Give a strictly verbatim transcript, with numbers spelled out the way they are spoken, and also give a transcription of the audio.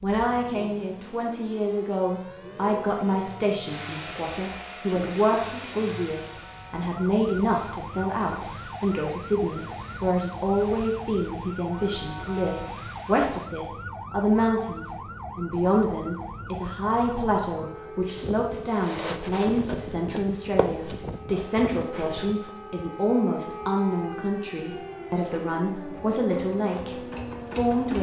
When I came here twenty years ago, I got my station from a squatter who had worked it for years, and had made enough to sell out and go to Sydney, where it had always been his ambition to live. West of this are the mountains, and beyond them is a high plateau which slopes down to the plains of Central Australia. This central portion is an almost unknown country. Out of the run was a little lake, formed where